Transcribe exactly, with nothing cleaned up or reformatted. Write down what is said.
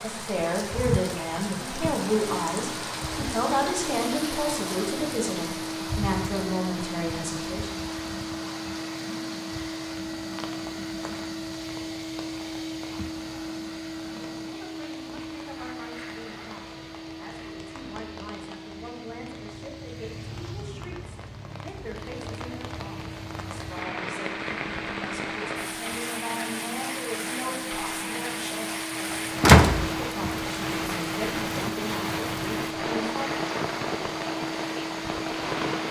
A fair, bearded man with pale blue eyes, he held out his hand impulsively to the visitor, and after a momentary hesitation,